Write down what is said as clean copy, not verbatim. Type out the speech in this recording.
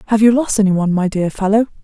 Have you lost anyone, my dear fellow?